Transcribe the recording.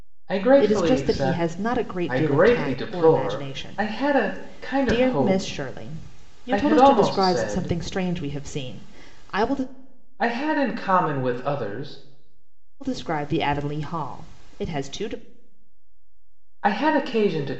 It is just that he has not a great deal of tact or imagination. I had a kind of hope. Dear Miss Shirley, you told us to describe something strange we have seen. I had in common with others. I will describe the Avonlea Hall. It has I had occasion to